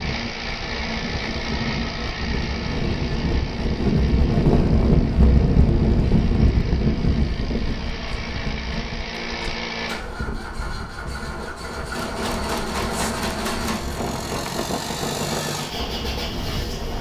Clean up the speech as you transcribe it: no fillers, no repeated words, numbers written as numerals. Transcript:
(no speech)